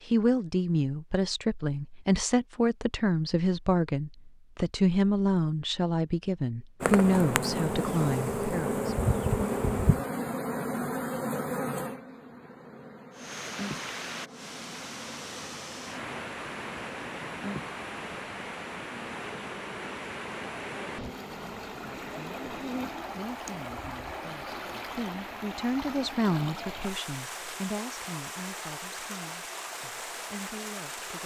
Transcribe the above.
he will deem you but a stripling, and set forth the terms of his bargain, that to him alone shall I be given, who knows how to climb perilous He returned to this realm with her potion, and asked me my father's hand, and they loved together.